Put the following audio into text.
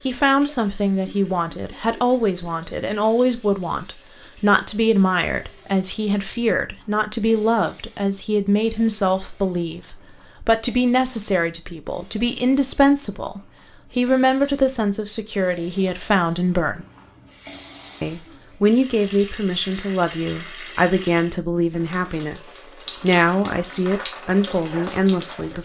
He found something that he wanted, had always wanted, and always would want: not to be admired, as he had feared, not to be loved, as he had made himself believe, but to be necessary to people, to be indispensable. He remembered the sense of security he had found in Byrne. When you gave me permission to love you, I began to believe in happiness. Now I see it unfolding endlessly before me.